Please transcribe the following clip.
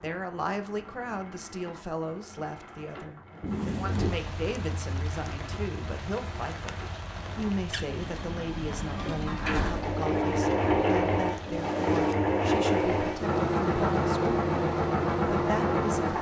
They're a lively crowd, the Steele fellows, laughed the other. They want to make Davidson resign too, but he'll fight them. You may say that the lady is not running for public office, and that, therefore, she should be protected from public scrutiny. But that is